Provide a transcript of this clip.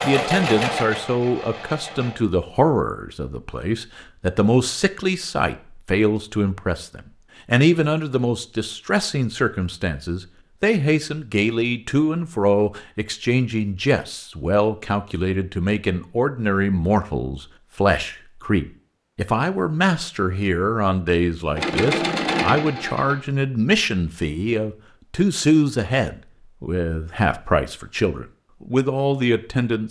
The attendants are so accustomed to the horrors of the place that the most sickly sight fails to impress them, and even under the most distressing circumstances they hasten gaily to and fro, exchanging jests well calculated to make an ordinary mortal's flesh creep. If I were master here on days like this, I would charge an admission fee of 2 sous a head, with half price for children, with all the attendant